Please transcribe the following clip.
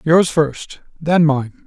Yours first, then mine.